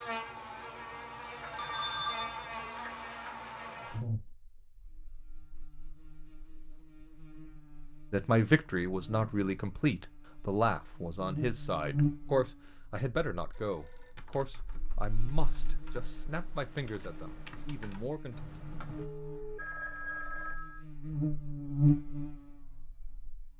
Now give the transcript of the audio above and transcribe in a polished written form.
That my victory was not really complete. The laugh was on his side. Of course, I had better not go. Of course, I must just snap my fingers at them. Even Morgan...